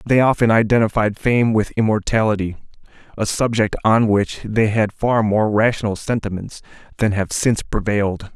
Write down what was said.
They often identified fame with immortality, a subject on which they had far more rational sentiments than have since prevailed.